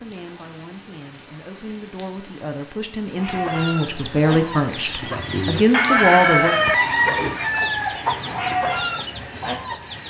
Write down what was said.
the man by one hand and, opening the door with the other, pushed him into a room which was barely furnished. Against the wall there were